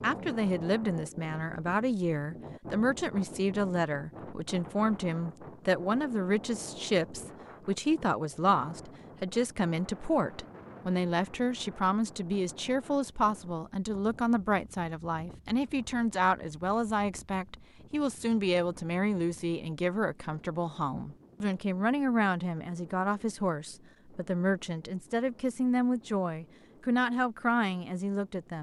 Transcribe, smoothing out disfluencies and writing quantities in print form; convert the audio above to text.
After they had lived in this manner about a year, the merchant received a letter which informed him that one of the richest ships, which he thought was lost, had just come into port. When they left her, she promised to be as cheerful as possible and to look on the bright side of life. And if he turns out as well as I expect, he will soon be able to marry Lucy and give her a comfortable home. Children came running around him as he got off his horse, but the merchant, instead of kissing them with joy, could not help crying as he looked at them.